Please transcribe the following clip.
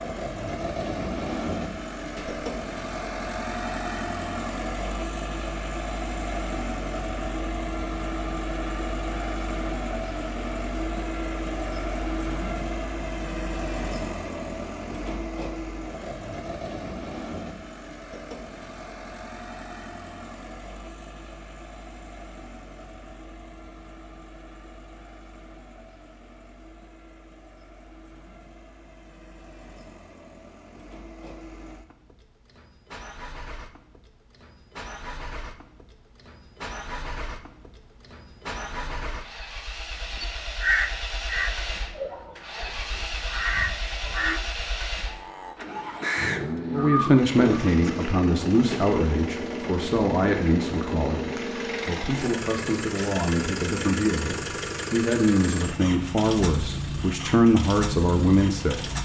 We have finished meditating upon this loose outrage, for so I at least would call it. For people accustomed to the law may take a different view of it. We had news of a thing far worse, which turned the hearts of our women sick.